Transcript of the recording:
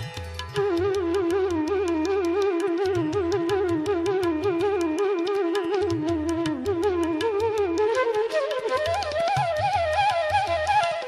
(no speech)